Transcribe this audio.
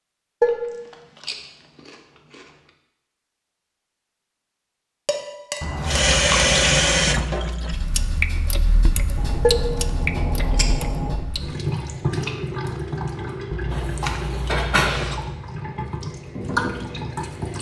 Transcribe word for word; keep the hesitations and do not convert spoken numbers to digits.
(no speech)